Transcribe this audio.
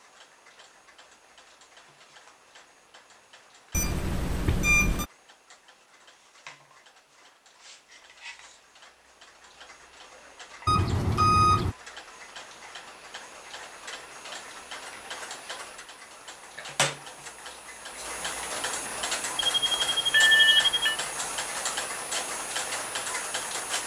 (no speech)